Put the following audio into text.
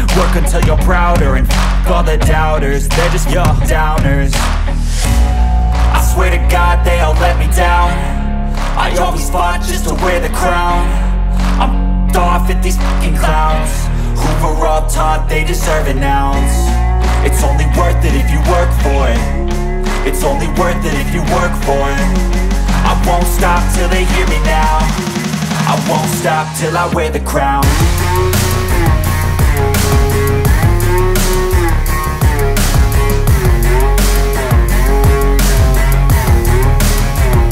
Work until you're prouder, and all the doubters, they're just your downers. I swear to God they all let me down. I always fought just to wear the crown. I'm off at these fucking clowns who were all taught they deserve an ounce. It's only worth it if you work for it. It's only worth it if you work for it. I won't stop till they hear me now. I won't stop till I wear the crown.